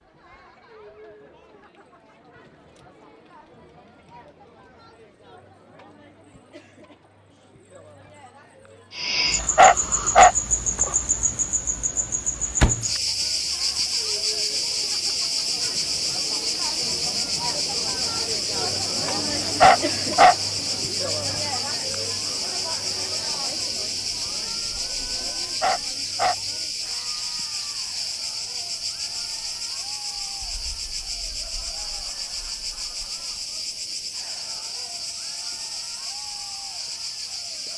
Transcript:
(no speech)